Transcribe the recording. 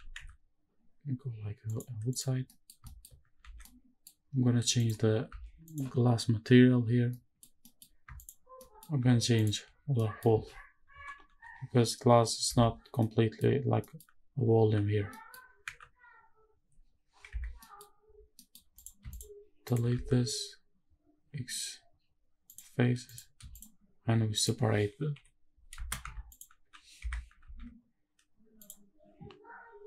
Go like outside. I'm gonna change the glass material here. I'm gonna change the whole, because glass is not completely like a volume here. Delete this X faces and we separate them.